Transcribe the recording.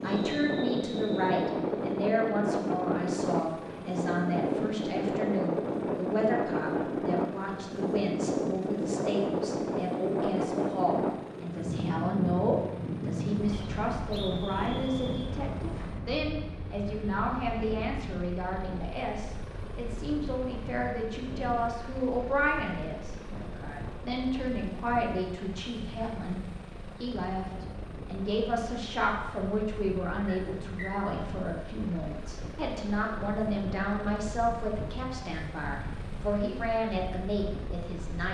I turned me to the right, and there once more I saw, as on that first afternoon, the weathercock that watched the winds over the stables at Oldcastle Hall. And does Helen know? Does he mistrust that O'Brien is a detective? Then, as you now have the answer regarding the S, it seems only fair that you tell us who O'Brien is. Okay. Then turning quietly to Chief Hatman, he laughed and gave us a shock from which we were unable to rally for a few moments. I had to knock one of them down myself with a capstan bar, for he ran at the mate with his knife.